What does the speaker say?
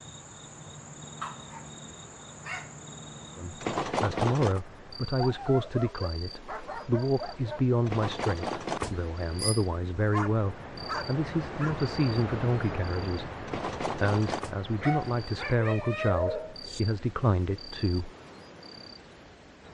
As tomorrow, but I was forced to decline it. The walk is beyond my strength, though I am otherwise very well, and this is not a season for donkey carriages. And, as we do not like to spare Uncle Charles, he has declined it too.